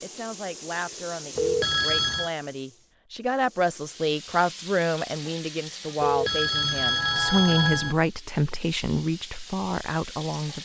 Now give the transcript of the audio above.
It sounds like laughter on the eve of great calamity. She got up restlessly, crossed the room, and leaned against the wall, facing him. Swinging his bright temptation reached far out along the